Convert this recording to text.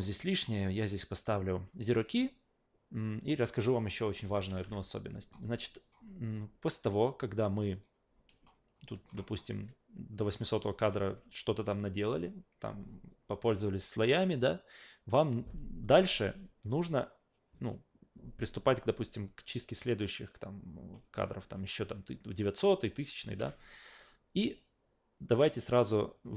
здесь лишнее. Я здесь поставлю zero key и расскажу вам еще очень важную одну особенность. Значит, после того, когда мы тут, допустим, до 800 кадра что-то там наделали, там попользовались слоями, да, вам дальше нужно, ну, приступать, допустим, к чистке следующих там кадров, там еще там 900 и 1000, да. И давайте сразу